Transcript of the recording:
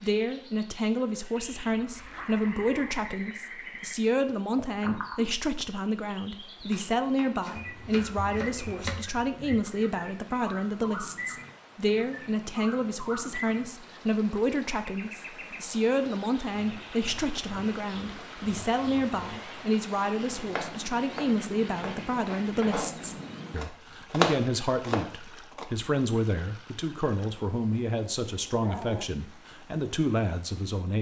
There, in a tangle of his horse's harness and of embroidered trappings, the Sieur de la Montaigne lay stretched upon the ground, with his saddle near by, and his riderless horse was trotting aimlessly about at the farther end of the lists. There, in a tangle of his horse's harness and of embroidered trappings, the Sieur de la Montaigne lay stretched upon the ground, with his saddle near by, and his riderless horse was trotting aimlessly about at the farther end of the lists. And again his heart leaped. His friends were there, the 2 colonels for whom he had such a strong affection, and the 2 lads of his own